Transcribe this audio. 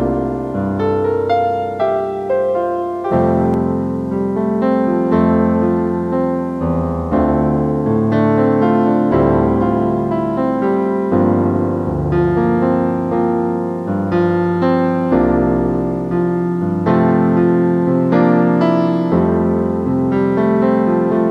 (no speech)